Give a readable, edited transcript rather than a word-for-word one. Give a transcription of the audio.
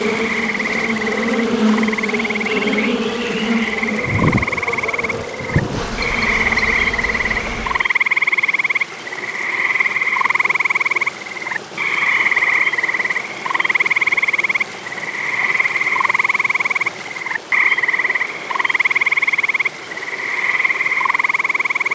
(no speech)